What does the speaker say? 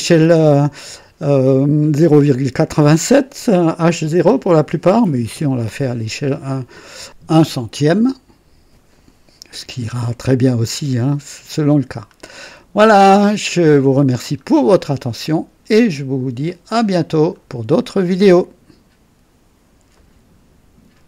l'échelle 0,87 H0 pour la plupart, mais ici on l'a fait à l'échelle 1 centième, ce qui ira très bien aussi, hein, selon le cas. Voilà, je vous remercie pour votre attention et je vous dis à bientôt pour d'autres vidéos.